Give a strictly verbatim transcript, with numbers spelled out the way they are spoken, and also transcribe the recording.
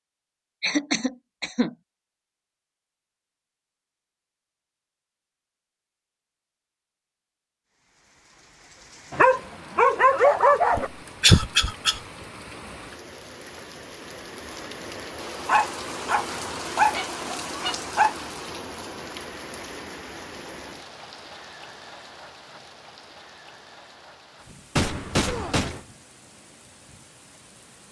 (no speech)